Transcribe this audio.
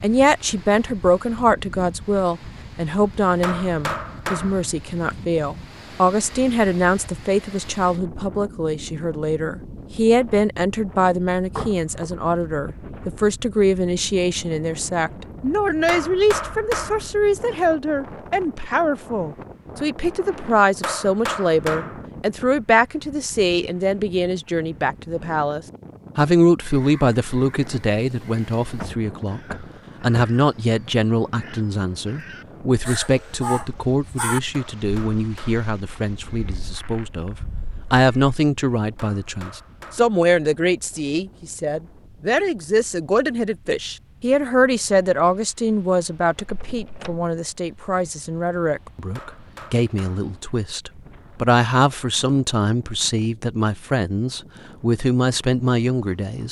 And yet she bent her broken heart to God's will and hoped on in Him. His mercy cannot fail. Augustine had announced the faith of his childhood publicly, she heard later. He had been entered by the Manichaeans as an auditor, the first degree of initiation in their sect. Norna is released from the sorceries that held her, and powerful. So he picked up the prize of so much labor and threw it back into the sea, and then began his journey back to the palace. Having rowed fully by the felucca today that went off at 3 o'clock, and have not yet General Acton's answer, with respect to what the court would wish you to do when you hear how the French fleet is disposed of, I have nothing to write by the trans. Somewhere in the great sea, he said, there exists a golden-headed fish. He had heard, he said, that Augustine was about to compete for one of the state prizes in rhetoric. Brooke gave me a little twist. But I have for some time perceived that my friends, with whom I spent my younger days,